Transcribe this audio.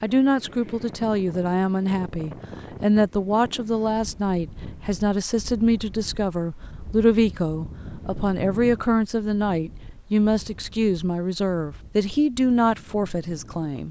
I do not scruple to tell you that I am unhappy, and that the watch of the last night has not assisted me to discover Ludovico. Upon every occurrence of the night you must excuse my reserve. That he do not forfeit his claim.